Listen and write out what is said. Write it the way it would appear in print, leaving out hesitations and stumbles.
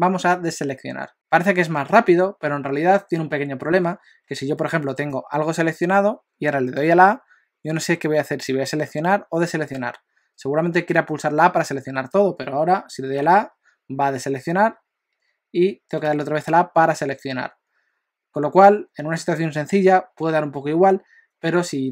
vamos a deseleccionar. Parece que es más rápido, pero en realidad tiene un pequeño problema, que si yo, por ejemplo, tengo algo seleccionado y ahora le doy a la A, yo no sé qué voy a hacer, si voy a seleccionar o deseleccionar. Seguramente quiera pulsar la A para seleccionar todo, pero ahora si le doy a la A, va a deseleccionar y tengo que darle otra vez a la A para seleccionar. Con lo cual, en una situación sencilla puede dar un poco igual, pero si